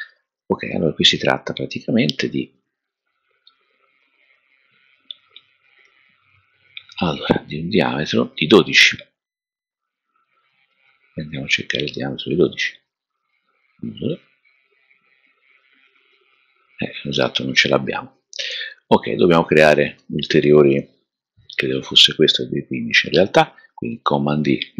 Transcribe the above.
Ok, allora qui si tratta praticamente di un diametro di 12. Andiamo a cercare il diametro di 12. Esatto, non ce l'abbiamo. Ok, dobbiamo creare ulteriori, credevo fosse questo di 15 in realtà, quindi Command D